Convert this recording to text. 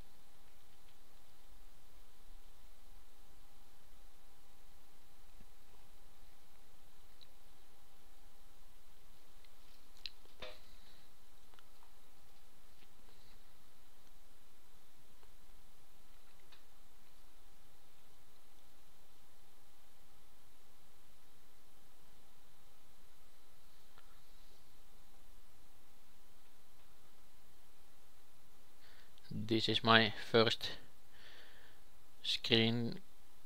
This is my first screen